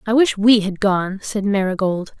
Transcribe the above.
"I wish we had gone," said Marigold.